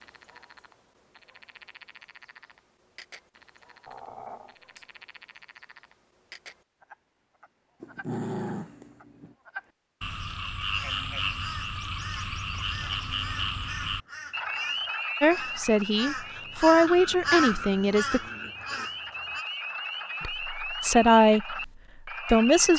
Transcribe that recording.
Said he, for I wager anything it is the... Said I, though Mrs.